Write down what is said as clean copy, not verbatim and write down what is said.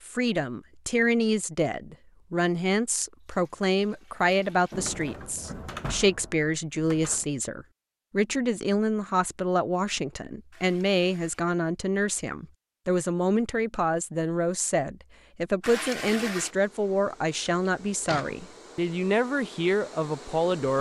Freedom, tyranny is dead. Run hence, proclaim, cry it about the streets. Shakespeare's Julius Caesar. Richard is ill in the hospital at Washington, and May has gone on to nurse him. There was a momentary pause, then Rose said, "If it puts an end to this dreadful war, I shall not be sorry." Did you never hear of Apollodorus?